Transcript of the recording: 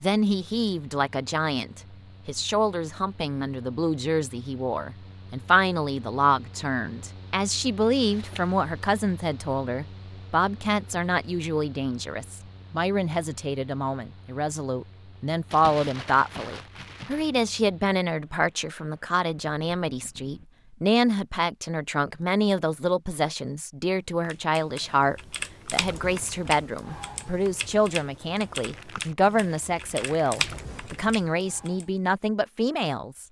Then he heaved like a giant, his shoulders humping under the blue jersey he wore. And finally the log turned. As she believed, from what her cousins had told her, bobcats are not usually dangerous. Myron hesitated a moment, irresolute, and then followed him thoughtfully. Hurried as she had been in her departure from the cottage on Amity Street, Nan had packed in her trunk many of those little possessions dear to her childish heart that had graced her bedroom, produced children mechanically, and governed the sex at will. The coming race need be nothing but females.